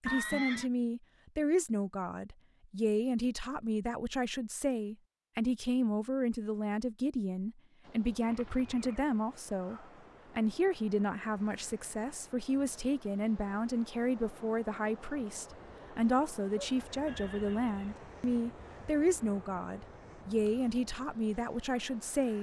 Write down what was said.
And he said unto me, There is no God. Yea, and he taught me that which I should say. And he came over into the land of Gideon, and began to preach unto them also. And here he did not have much success, for he was taken and bound and carried before the high priest, and also the chief judge over the land. Me, there is no God. Yea, and he taught me that which I should say.